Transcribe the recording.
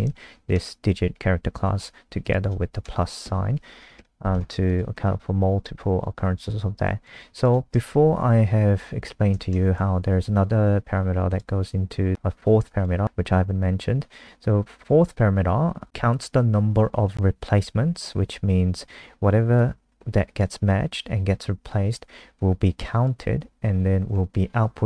this digit character class together with the plus sign to account for multiple occurrences of that. So before I have explained to you how there's another parameter that goes into a fourth parameter, which I haven't mentioned. So fourth parameter counts the number of replacements, which means whatever that gets matched and gets replaced will be counted and then will be output